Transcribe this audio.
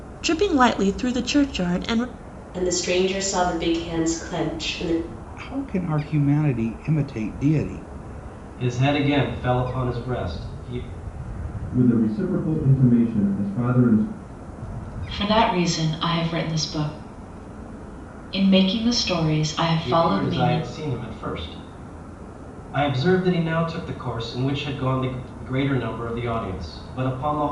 Tripping lightly through the churchyard and the stranger saw the big hands clench. How can our humanity imitate deity? His head again fell upon his breast. With a reciprocal intimation of his father and... For that reason, I have written this book. In making the stories, I have followed me. I had seen him at first. I observed that he now took the course in which had gone the greater number of the audience, but upon the